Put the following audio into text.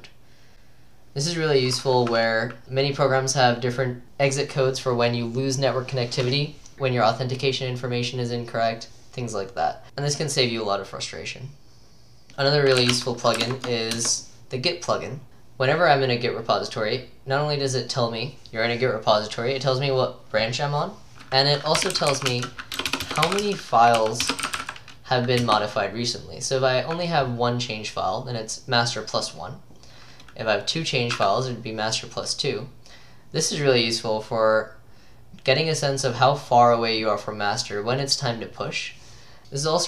This is really useful where many programs have different exit codes for when you lose network connectivity, when your authentication information is incorrect, things like that. And this can save you a lot of frustration. Another really useful plugin is the Git plugin. Whenever I'm in a Git repository, not only does it tell me you're in a Git repository, it tells me what branch I'm on, and it also tells me how many files have been modified recently. So if I only have one change file, then it's master +1. If I have 2 change files, it would be master +2. This is really useful for getting a sense of how far away you are from master when it's time to push. This is also